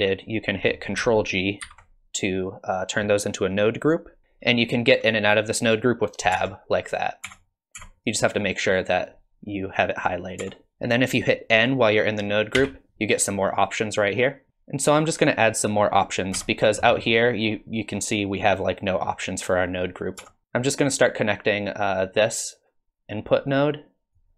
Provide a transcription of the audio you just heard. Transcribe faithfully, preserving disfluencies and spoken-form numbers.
you can hit Control G to uh, turn those into a node group, and you can get in and out of this node group with tab like that. You just have to make sure that you have it highlighted. And then if you hit N while you're in the node group, you get some more options right here. And so I'm just going to add some more options because out here you, you can see we have like no options for our node group. I'm just going to start connecting uh, this input node